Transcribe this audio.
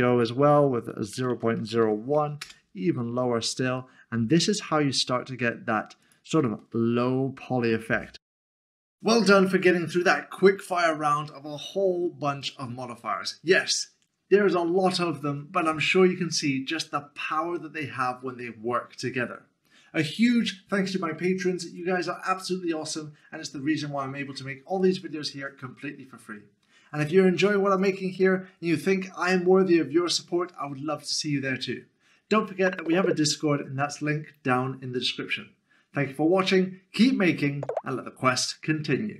as well with a 0.01, even lower still. And this is how you start to get that sort of low poly effect. Well done for getting through that quick fire round of a whole bunch of modifiers. Yes, there's a lot of them, but I'm sure you can see just the power that they have when they work together. A huge thanks to my patrons. You guys are absolutely awesome, and it's the reason why I'm able to make all these videos here completely for free. And if you're enjoying what I'm making here and you think I am worthy of your support, I would love to see you there too. Don't forget that we have a Discord, and that's linked down in the description. Thank you for watching, keep making, and let the quest continue.